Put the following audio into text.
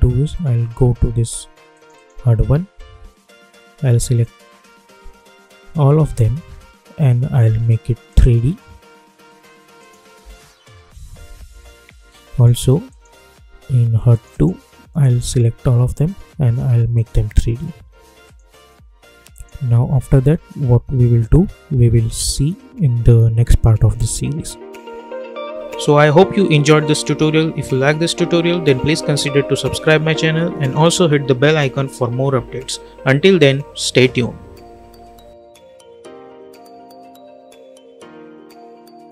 do is I'll go to this hard one, I'll select all of them and I'll make it 3D. Also in hard 2 I'll select all of them and I'll make them 3D. Now after that, what we will do, we will see in the next part of this series. So I hope you enjoyed this tutorial. If you like this tutorial, then please consider to subscribe my channel and also hit the bell icon for more updates. Until then, stay tuned.